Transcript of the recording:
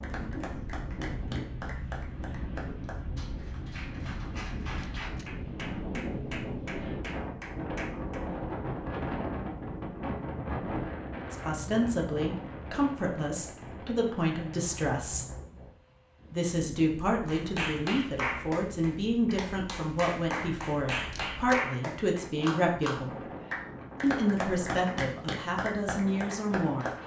Ostensibly comfortless to the point of distress. This is due partly to the relief it affords in being different from what went before it, partly to its being reputable. In the perspective of half a dozen years or more,